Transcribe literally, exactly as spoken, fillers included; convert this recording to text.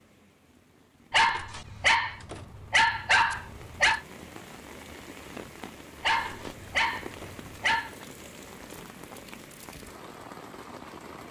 (no speech)